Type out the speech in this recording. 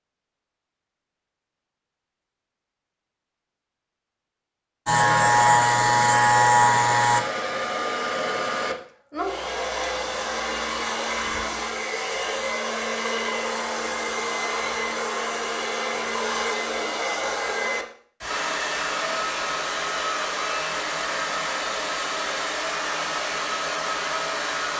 No.